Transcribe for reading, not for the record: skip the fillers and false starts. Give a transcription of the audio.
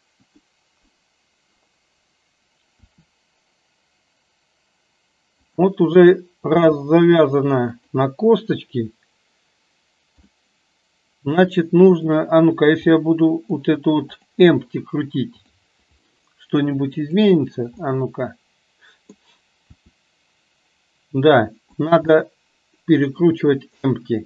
Вот уже раз завязано на косточки, значит нужно, а ну-ка, если я буду вот эту вот empty крутить, что-нибудь изменится, а ну-ка. Да, надо перекручивать empty.